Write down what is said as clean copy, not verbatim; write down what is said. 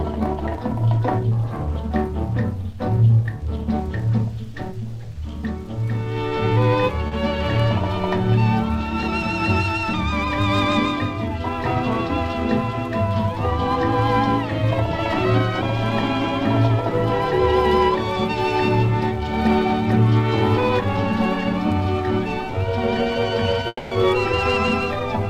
(no speech)